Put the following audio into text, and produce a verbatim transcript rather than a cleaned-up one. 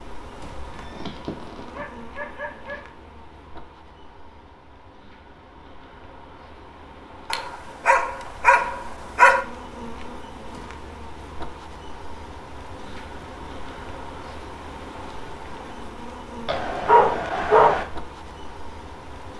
(no speech)